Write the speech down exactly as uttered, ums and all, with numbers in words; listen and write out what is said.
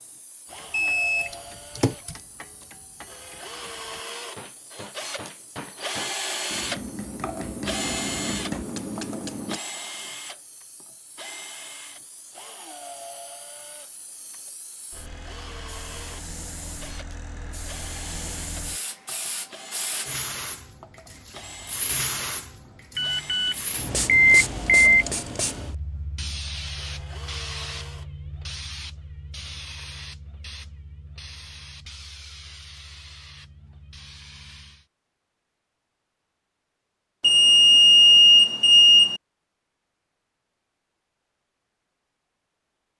(no speech)